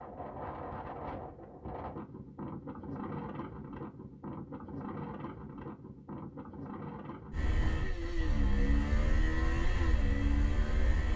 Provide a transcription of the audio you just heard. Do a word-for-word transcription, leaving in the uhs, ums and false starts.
(no speech)